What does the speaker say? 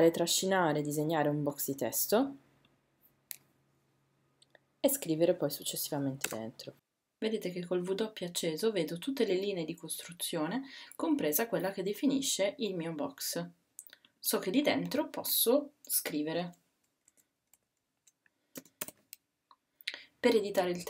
trascinare, disegnare un box di testo e scrivere poi successivamente dentro. Vedete che col W acceso vedo tutte le linee di costruzione, compresa quella che definisce il mio box. So che lì dentro posso scrivere. Per editare il